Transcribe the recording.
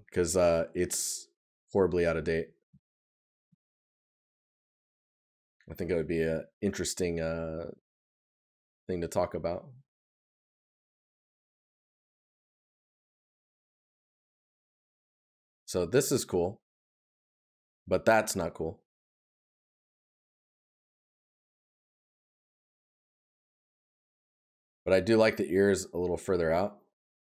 because it's horribly out of date. I think it would be an interesting thing to talk about. So this is cool, but that's not cool. But I do like the ears a little further out.